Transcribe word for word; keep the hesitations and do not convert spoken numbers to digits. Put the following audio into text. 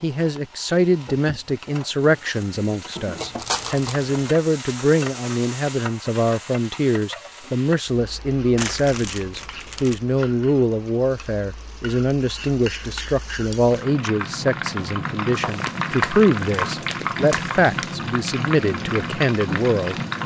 He has excited domestic insurrections amongst us, and has endeavored to bring on the inhabitants of our frontiers the merciless Indian savages, whose known rule of warfare is an undistinguished destruction of all ages, sexes, and conditions. To prove this, let facts be submitted to a candid world.